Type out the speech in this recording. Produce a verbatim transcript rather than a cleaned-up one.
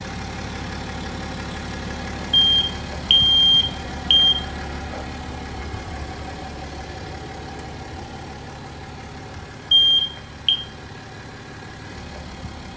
(no speech)